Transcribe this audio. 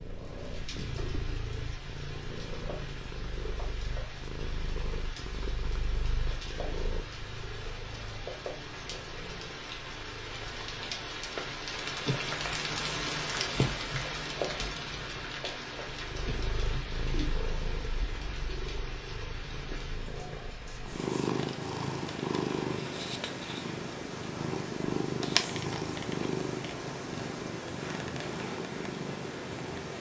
(no speech)